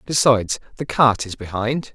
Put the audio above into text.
Besides, the cart is behind.